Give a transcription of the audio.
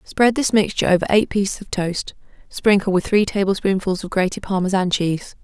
Spread this mixture over 8 pieces of toast. Sprinkle with 3 tablespoonfuls of grated Parmesan cheese.